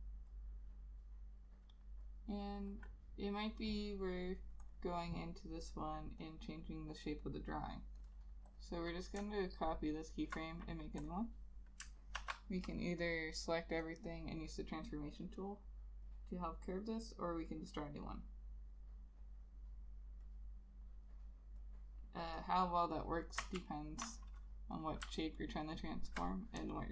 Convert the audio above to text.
And it might be we're going into this one and changing the shape of the drawing. So we're just going to copy this keyframe and make a new one. We can either select everything and use the transformation tool to help curve this, or we can just draw a new one. How well that works depends on what shape you're trying to transform and what